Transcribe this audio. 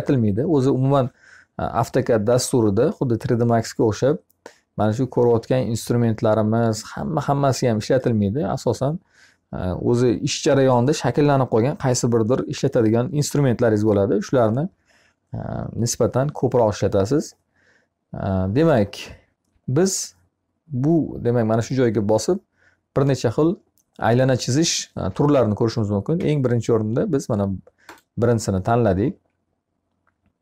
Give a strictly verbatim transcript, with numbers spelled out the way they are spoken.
aytilmaydi. O'zi umuman AutoCAD dasturida xuddi three D Max ga o'xshab mana shu ko'rayotgan instrumentlarimiz hamma hammasi ham ishlatilmaydi. Asosan o'zi ish jarayonida shakllanib qolgan qaysi birdir ishlatadigan instrumentlaringiz bo'ladi. Shularni nisbatan ko'proq ishlatasiz. Demak, biz bu demak mana shu joyga bosib bir necha xil aylana chizish turlarini ko'rishimiz mumkin. Eng birinchi o'rinda biz mana birinchisini tanladik.